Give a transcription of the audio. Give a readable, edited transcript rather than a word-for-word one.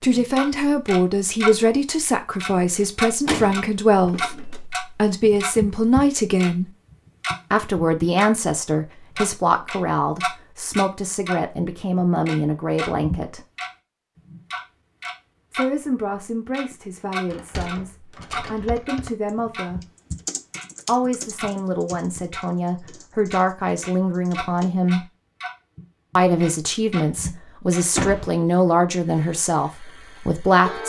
To defend her borders he was ready to sacrifice his present rank and wealth, and be a simple knight again. Afterward, the ancestor, his flock corralled, smoked a cigarette and became a mummy in a grey blanket. So Isumbras embraced his valiant sons and led them to their mother. Always the same little one, said Tonia, her dark eyes lingering upon him. In spite of his achievements, was a stripling no larger than herself, with black